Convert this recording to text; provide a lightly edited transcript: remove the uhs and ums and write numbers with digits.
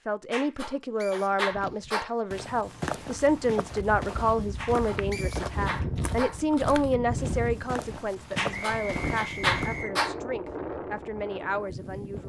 felt any particular alarm about Mr. Tulliver's health. The symptoms did not recall his former dangerous attack, and it seemed only a necessary consequence that his violent passion and effort of strength, after many hours of unusual